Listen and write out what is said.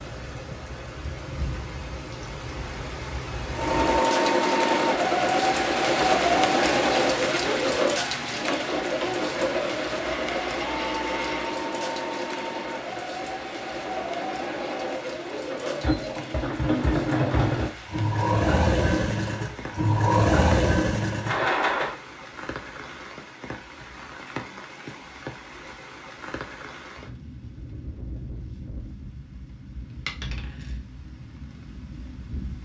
(no speech)